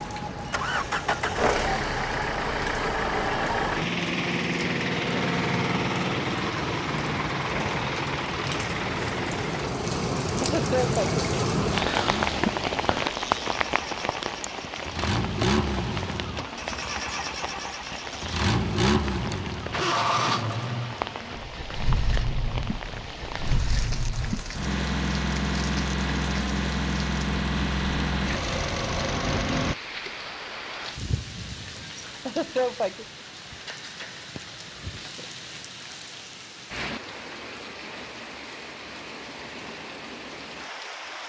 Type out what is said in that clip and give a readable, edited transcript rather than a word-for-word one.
(no speech)